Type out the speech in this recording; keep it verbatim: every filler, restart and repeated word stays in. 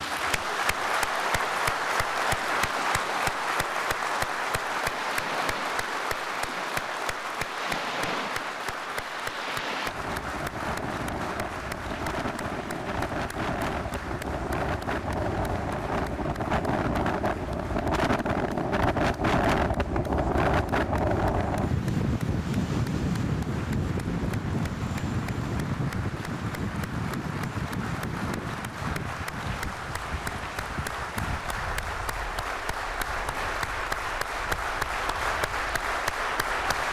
(no speech)